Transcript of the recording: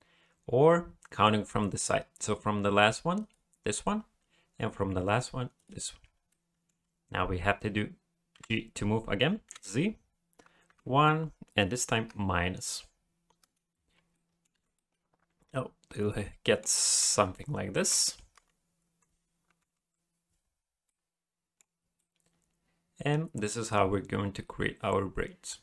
or counting from the side. So from the last one, this one, and from the last one, this one. Now we have to do G to move again, Z, 1, and this time minus. Oh, we'll get something like this. And this is how we're going to create our braids.